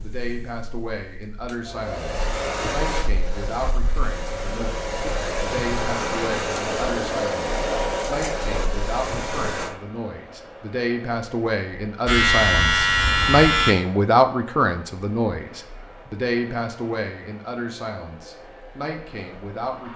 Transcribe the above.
The day passed away in utter silence. The night came without recurrence of the moon. The day passed away in utter silence. Night came without recurrence of the noise. The day passed away in utter silence. Night came without recurrence of the noise. The day passed away in utter silence. Night came without